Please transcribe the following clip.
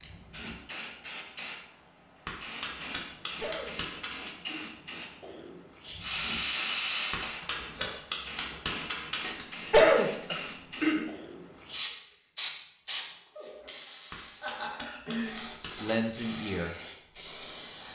Lens in ear.